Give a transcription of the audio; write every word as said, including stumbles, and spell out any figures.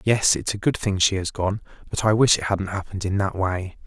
Yes, it's a good thing she has gone, but I wish it hadn't happened in that way.